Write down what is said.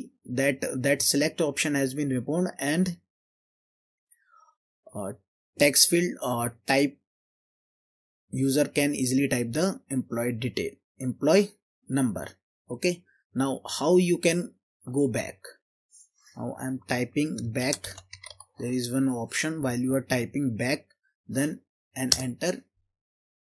that select option has been removed, and text field type user can easily type the employee detail, employee number. Okay, now how you can go back? Now I am typing back. There is one option while you are typing back, then and enter.